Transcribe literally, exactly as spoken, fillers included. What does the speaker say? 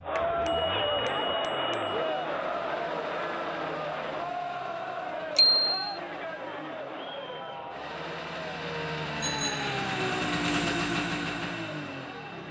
(no speech)